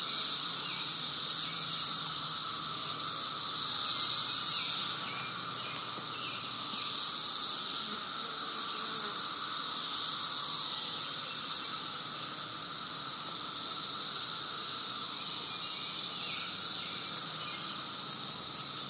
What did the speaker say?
(no speech)